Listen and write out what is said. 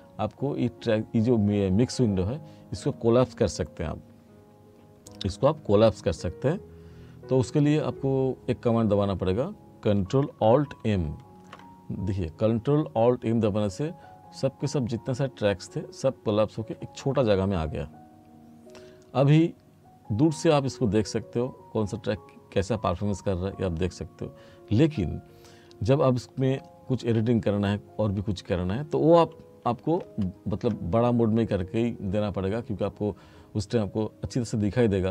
आपको ये जो मिक्स विंडो है इसको कोलैप्स कर सकते हैं आप, इसको आप कोलैप्स कर सकते हैं। तो उसके लिए आपको एक कमांड दबाना पड़ेगा, Ctrl-Alt-M। देखिए Ctrl-Alt-M दबाने से सब के सब जितने सारे ट्रैक्स थे सब कोलैप्स होकर एक छोटा जगह में आ गया। अभी दूर से आप इसको देख सकते हो कौन सा ट्रैक कैसा परफॉर्मेंस कर रहा है, ये आप देख सकते हो। लेकिन जब आप इसमें कुछ एडिटिंग करना है और भी कुछ करना है तो वो आपको मतलब बड़ा मोड में करके ही देना पड़ेगा, क्योंकि आपको उस टाइम आपको अच्छी तरह से दिखाई देगा